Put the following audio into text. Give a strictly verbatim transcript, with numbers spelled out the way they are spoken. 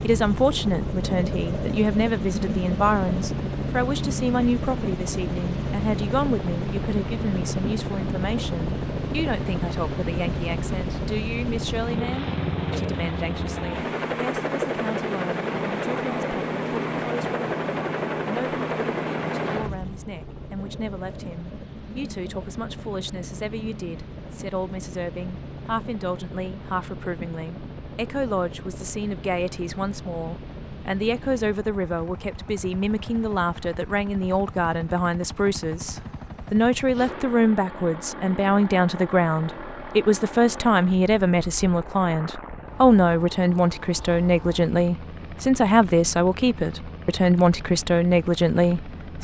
"It is unfortunate," returned he, "that you have never visited the environs, for I wish to see my new property this evening, and had you gone with me, you could have given me some useful information." "You don't think I talk with a Yankee accent, do you, Miss Shirley, ma'am?" she demanded anxiously. Scarcely was the Count alone, when he drew from his pocket a book closed with a ring, and opened the little key which he wore round his neck, and which never left him. "You two talk as much foolishness as ever you did," said old Missus Irving, half indulgently, half reprovingly. Echo Lodge was the scene of gaieties once more, and the echoes over the river were kept busy mimicking the laughter that rang in the old garden behind the spruces. The notary left the room backwards and bowing down to the ground. It was the first time he had ever met a similar client. "Oh no," returned Monte Cristo negligently. "Since I have this, I will keep it," returned Monte Cristo negligently.